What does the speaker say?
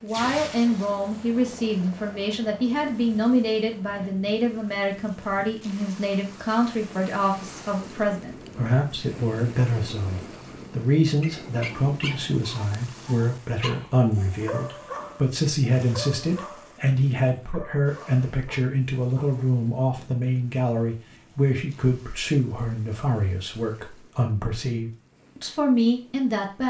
While in Rome, he received information that he had been nominated by the Native American Party in his native country for the office of president. Perhaps it were better so. The reasons that prompted suicide were better unrevealed. But Sissy had insisted, and he had put her and the picture into a little room off the main gallery where she could pursue her nefarious work unperceived. It's for me in that bag.